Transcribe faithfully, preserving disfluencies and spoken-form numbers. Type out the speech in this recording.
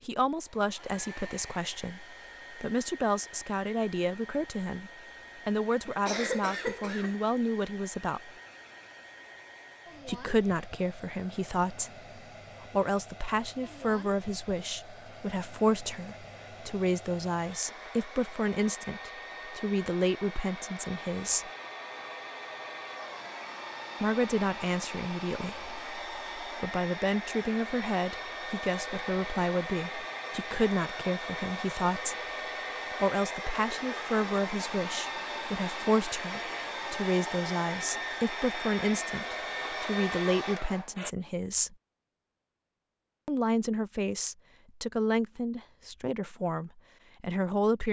He almost blushed as he put this question, but Mister Bell's scouted idea recurred to him, and the words were out of his mouth before he well knew what he was about. She could not care for him, he thought, or else the passionate fervor of his wish would have forced her to raise those eyes, if but for an instant, to read the late repentance in his. Margaret did not answer immediately, but by the bent drooping of her head, he guessed what her reply would be. She could not care for him, he thought, or else the passionate fervor of his wish would have forced her to raise those eyes, if but for an instant, to read the late repentance in his. The lines in her face took a lengthened, straighter form, and her whole appearance